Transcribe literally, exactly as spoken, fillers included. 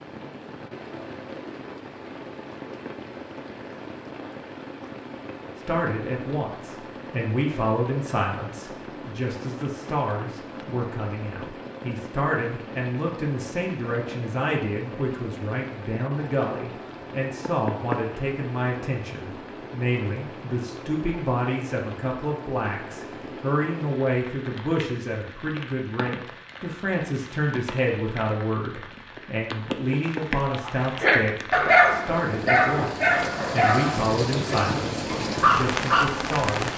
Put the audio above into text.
started at once, and we followed in silence, just as the stars were coming out. He started and looked in the same direction as I did, which was right down the gully, and saw what had taken my attention, namely, the stooping bodies of a couple of blacks hurrying away through the bushes at a pretty good rate. Sir Francis turned his head without a word, and leaning upon a stout stick, started at once, and we followed in silence, just as the stars